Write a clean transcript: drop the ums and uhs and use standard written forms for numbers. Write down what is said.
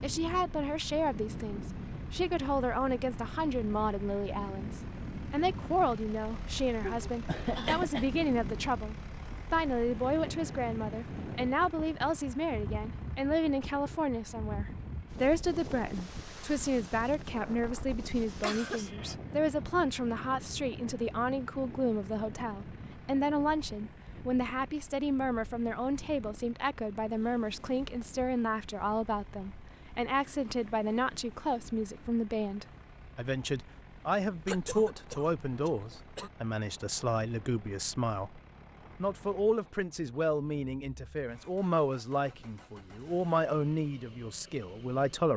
If she had but her share of these things, she could hold her own against 100 Maude and Lily Allens. And they quarreled, you know, she and her husband. That was the beginning of the trouble. Finally the boy went to his grandmother, and now I believe Elsie's married again, and living in California somewhere." There stood the Breton, twisting his battered cap nervously between his bony fingers. There was a plunge from the hot street into the awning cool gloom of the hotel, and then a luncheon, when the happy steady murmur from their own table seemed echoed by the murmurs clink and stir and laughter all about them, and accented by the not too close music from the band. I ventured, "I have been taught to open doors." I managed a sly, lugubrious smile. "Not for all of Prince's well-meaning interference, or Moa's liking for you, or my own need of your skill, will I tolerate